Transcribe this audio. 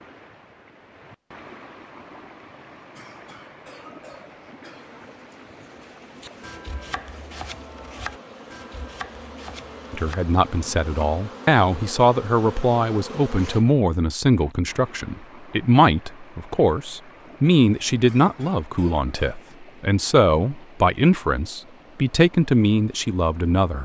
Had not been said at all. Now he saw that her reply was open to more than a single construction. It might, of course, mean that she did not love Kulon Tith, and so, by inference, be taken to mean that she loved another.